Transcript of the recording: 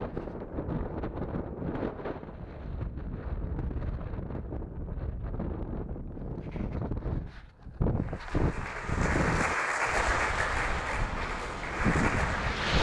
(no speech)